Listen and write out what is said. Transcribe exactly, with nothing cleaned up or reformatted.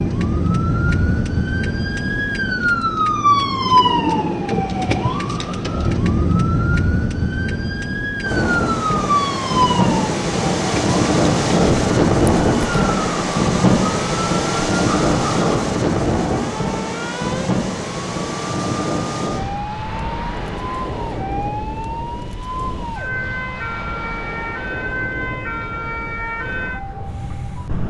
(no speech)